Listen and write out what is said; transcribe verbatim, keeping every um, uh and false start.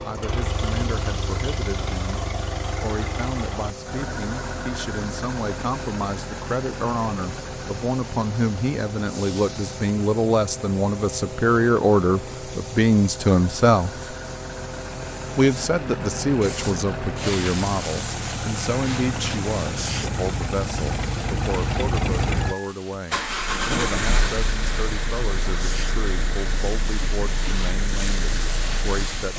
Either his commander had prohibited him, or he found that by speaking he should in some way compromise the credit or honor of one upon whom he evidently looked as being little less than one of a superior order of beings to himself. We have said that the Sea Witch was of peculiar model, and so indeed she was. Behold the vessel, before a quarter-boat was lowered away, and with a half-dozen sturdy rowers, it is true, pulled boldly towards the main landing, where he stepped